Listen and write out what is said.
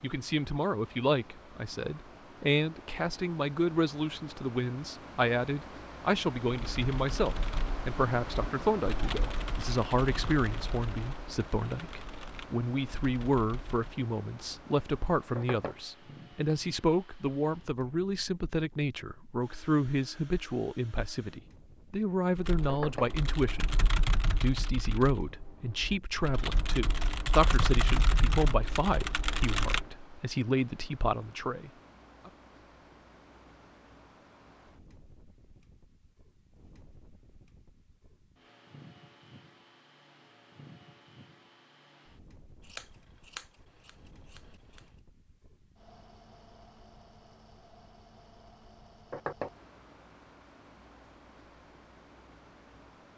"You can see him tomorrow if you like," I said, and, casting my good resolutions to the winds, I added, "I shall be going to see him myself, and perhaps Dr. Thorndyke will go." "This is a hard experience, Hornby," said Thorndyke, when we three were, for a few moments, left apart from the others, and as he spoke the warmth of a really sympathetic nature broke through his habitual impassivity. "They arrive at their knowledge by intuition. Deuced easy road, and cheap travelling, too. The doctor said he should be home by 5, he remarked, as he laid the teapot on the tray.